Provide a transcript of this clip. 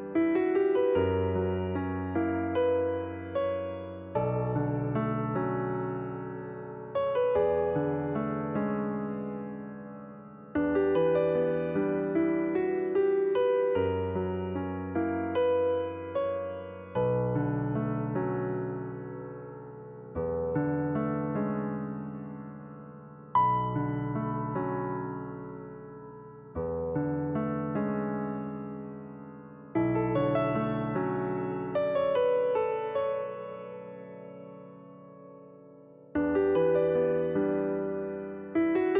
(no speech)